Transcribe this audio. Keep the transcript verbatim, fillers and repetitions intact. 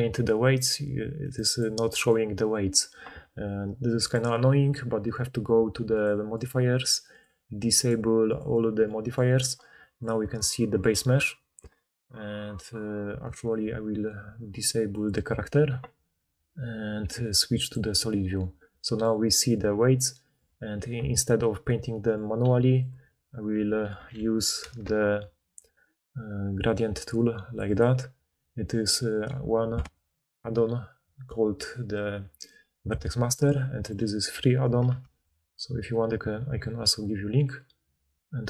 into the weights, it is not showing the weights. Uh, this is kind of annoying, but you have to go to the modifiers, disable all of the modifiers. Now we can see the base mesh, and uh, actually I will disable the character and uh, switch to the solid view. So now we see the weights, and instead of painting them manually, I will uh, use the uh, gradient tool like that. It is uh, one add-on called the Vertex Master, and this is free add-on. So if you want, I can, I can also give you a link, and